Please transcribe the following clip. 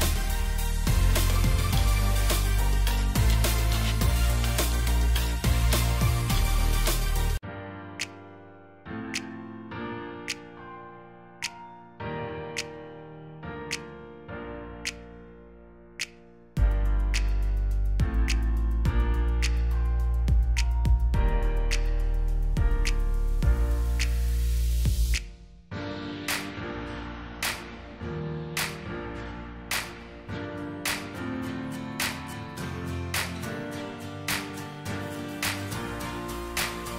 (no speech)